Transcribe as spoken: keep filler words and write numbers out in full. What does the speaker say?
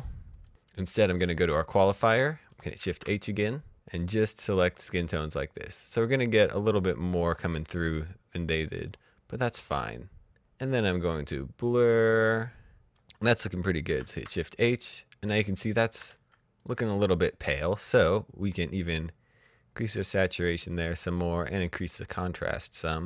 Instead, I'm going to go to our qualifier. I'm going to Shift H again and just select skin tones like this. So we're going to get a little bit more coming through than they did, but that's fine. And then I'm going to blur. That's looking pretty good. So hit Shift H, and now you can see that's looking a little bit pale. So we can even increase the saturation there some more and increase the contrast some.